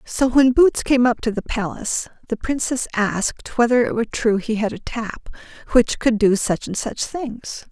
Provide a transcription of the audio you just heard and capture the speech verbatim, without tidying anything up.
So when Boots came up to the palace, the princess asked whether it were true he had a tap which could do such and such things.